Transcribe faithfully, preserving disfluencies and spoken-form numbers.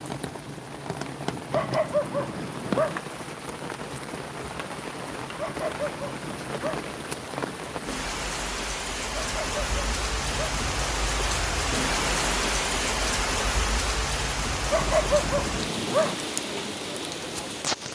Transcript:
(no speech)